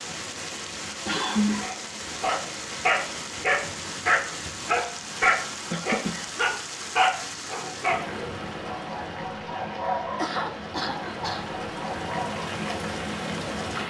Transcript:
(no speech)